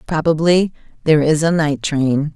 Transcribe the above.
Probably there is a night train.